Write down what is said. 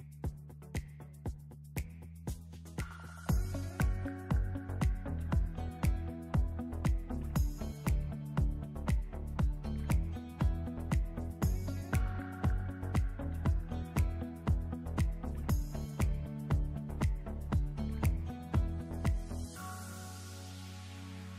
(no speech)